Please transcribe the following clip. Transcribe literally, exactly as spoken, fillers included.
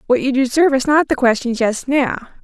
What you deserve is not the question just now.